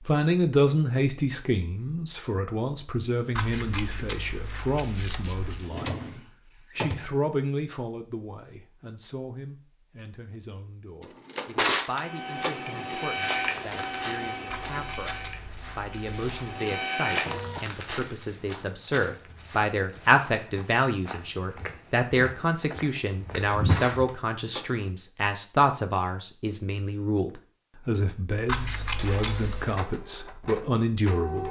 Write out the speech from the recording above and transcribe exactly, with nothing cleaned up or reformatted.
Planning a dozen hasty schemes for at once preserving him and Eustacia from this mode of life, she throbbingly followed the way and saw him enter his own door. It is by the interest and importance that experiences have for us, by the emotions they excite and the purposes they subserve, by their affective values, in short, that their consecution in our several conscious streams as thoughts of ours is mainly ruled. As if beds, rugs, and carpets were unendurable